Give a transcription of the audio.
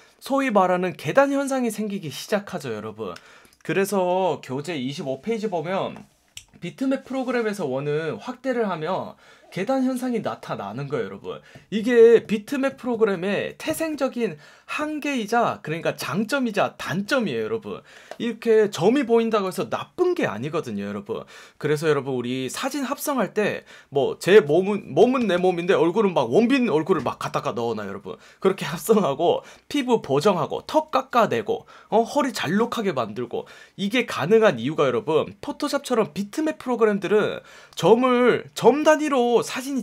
소위 말하는 계단 현상이 생기기 시작하죠, 여러분. 그래서 교재 25페이지 보면 비트맵 프로그램에서 원은 확대를 하면 계단 현상이 나타나는 거예요, 여러분. 이게 비트맵 프로그램의 태생적인 한계이자, 그러니까 장점이자 단점이에요, 여러분. 이렇게 점이 보인다고 해서 나쁜 게 아니거든요, 여러분. 그래서 여러분, 우리 사진 합성할 때 뭐 제 몸은 내 몸인데 얼굴은 막 원빈 얼굴을 막 갖다가 넣어놔요, 여러분. 그렇게 합성하고 피부 보정하고 턱 깎아내고 허리 잘록하게 만들고, 이게 가능한 이유가 여러분, 포토샵처럼 비트맵 프로그램들은 점 단위로 사진이